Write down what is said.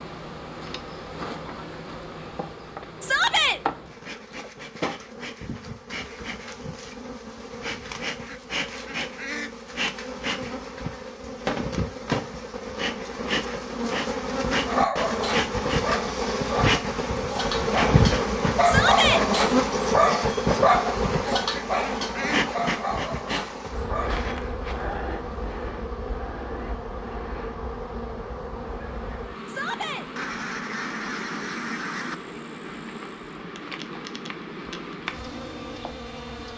Stop it!